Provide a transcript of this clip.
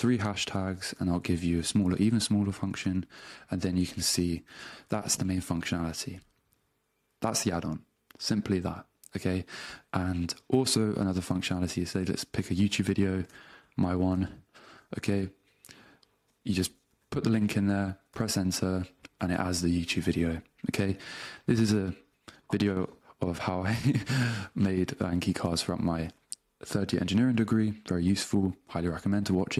3 hashtags, and I'll give you a even smaller function, and then you can see that's the main functionality. That's the add-on, simply that, okay? And also another functionality, say let's pick a YouTube video, my one, okay? You just put the link in there, press enter, and it adds the YouTube video, okay? This is a video of how I made Anki cards throughout my third-year engineering degree. Very useful, highly recommend to watch it.